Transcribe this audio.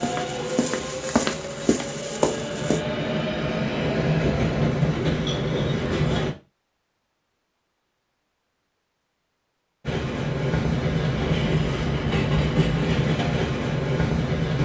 (no speech)